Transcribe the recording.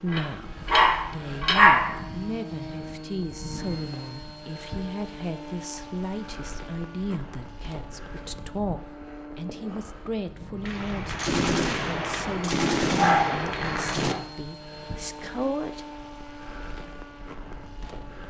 Now, they would never have teased Solomon if he had had the slightest idea that cats could talk, and he was dreadfully mortified when Solomon finally and sadly scolded